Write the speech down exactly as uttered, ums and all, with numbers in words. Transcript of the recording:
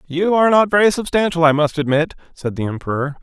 "You are not very substantial, I must admit," said the Emperor.